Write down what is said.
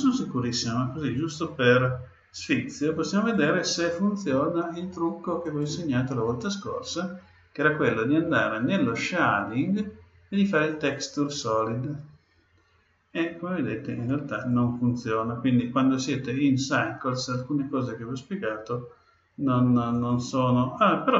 sono sicurissimo, ma così giusto per sfizio possiamo vedere se funziona il trucco che vi ho insegnato la volta scorsa, che era quello di andare nello shading e di fare il texture solid. E come vedete in realtà non funziona, quindi quando siete in Cycles alcune cose che vi ho spiegato non sono... però